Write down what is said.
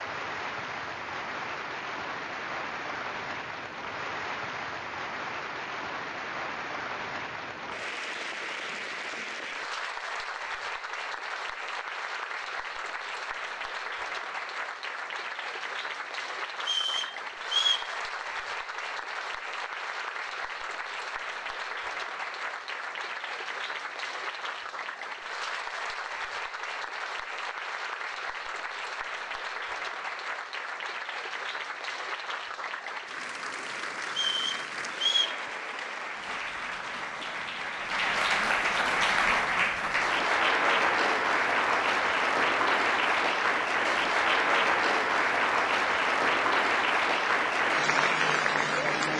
(no speech)